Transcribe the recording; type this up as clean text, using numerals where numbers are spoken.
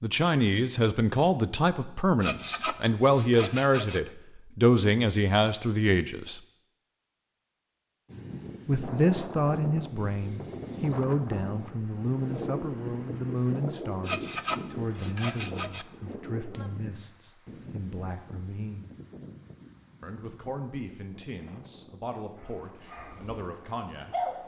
The Chinese has been called the type of permanence, and well he has merited it, dozing as he has through the ages. With this thought in his brain, he rode down from the luminous upper world of the moon and stars toward the netherworld of drifting mists and black ravine. With corned beef in tins, a bottle of port, another of cognac,